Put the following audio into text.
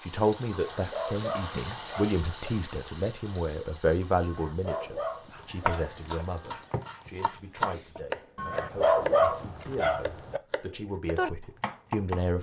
He told me that same evening, William had teased her to let him wear a very valuable miniature she possessed of your mother. She is to be tried today, and I sincerely hope that she will be acquitted. He assumed an air of